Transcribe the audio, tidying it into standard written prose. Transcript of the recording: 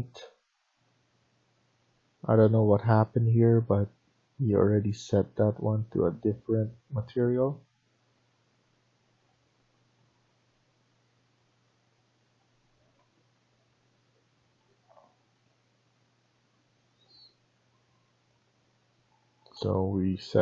I don't know what happened here, but he already set that one to a different material. So we set